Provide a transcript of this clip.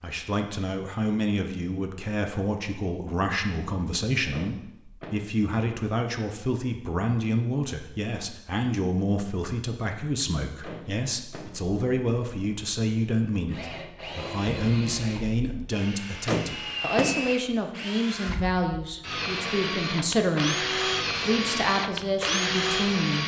I should like to know how many of you would care for what you call rational conversation if you had it without your filthy brandy and water, yes, and your more filthy tobacco smoke. Yes, it's all very well for you to say you don't mean it, but I only say again, don't attempt it. The isolation of aims and values, which we've been considering, leads to opposition between them.